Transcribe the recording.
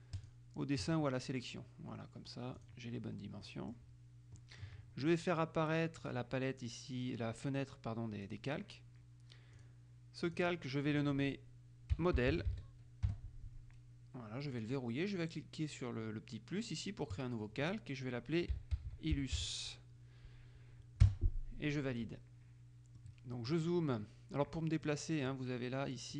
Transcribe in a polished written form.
au dessin ou à la sélection. Voilà, comme ça, j'ai les bonnes dimensions. Je vais faire apparaître la palette ici, la fenêtre pardon, des calques. Ce calque, je vais le nommer modèle. Voilà, je vais le verrouiller. Je vais cliquer sur le petit plus ici pour créer un nouveau calque et je vais l'appeler Illus. Et je valide. Donc je zoome. Alors pour me déplacer, hein, vous avez là ici